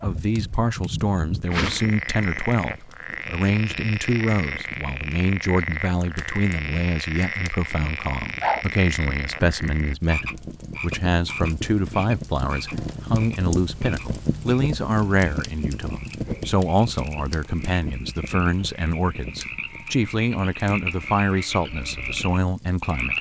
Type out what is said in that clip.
Of these partial storms there were soon 10 or 12, arranged in 2 rows, while the main Jordan Valley between them lay as yet in profound calm. Occasionally a specimen is met, which has from 2 to 5 flowers hung in a loose pinnacle. Lilies are rare in Utah, so also are their companions, the ferns and orchids, chiefly on account of the fiery saltness of the soil and climate.